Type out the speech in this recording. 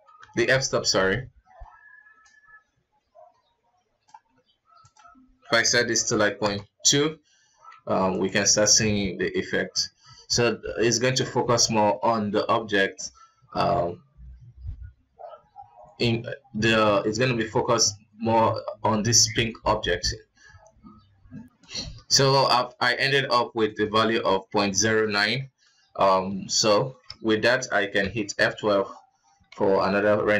The f-stop, sorry. If I set this to like 0.2, we can start seeing the effect. So it's going to focus more on the object. It's going to be focused more on this pink object. So I ended up with the value of 0.09. So with that, I can hit F12 for another render.